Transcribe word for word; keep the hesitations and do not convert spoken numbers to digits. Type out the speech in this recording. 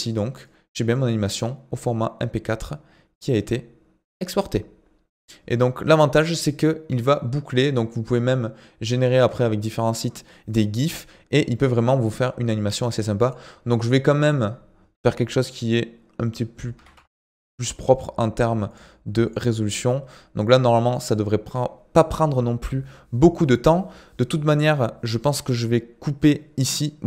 Ici donc, j'ai bien mon animation au format M P quatre qui a été exporté. Et donc l'avantage c'est qu'il va boucler, donc vous pouvez même générer après avec différents sites des GIFs et il peut vraiment vous faire une animation assez sympa. Donc je vais quand même faire quelque chose qui est un petit peu plus, plus propre en termes de résolution. Donc là normalement ça devrait pas prendre non plus beaucoup de temps. De toute manière je pense que je vais couper ici.